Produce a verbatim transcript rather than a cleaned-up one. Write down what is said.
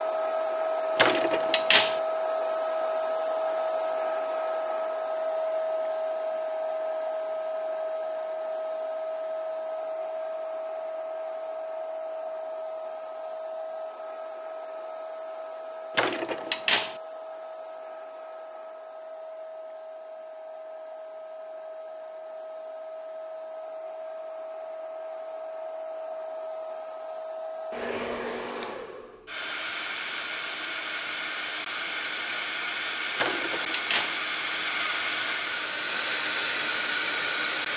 (no speech)